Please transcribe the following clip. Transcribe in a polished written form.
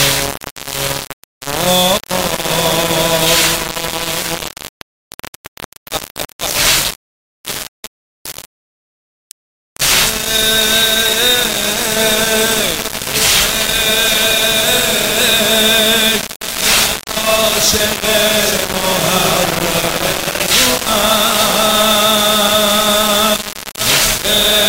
(no speech)